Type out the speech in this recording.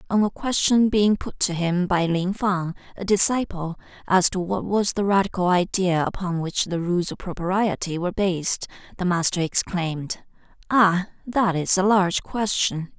on a question being put to him by Lin Fang, a disciple, as to what was the radical idea upon which the rules of propriety were based, the master exclaimed, "Ah, that is a large question.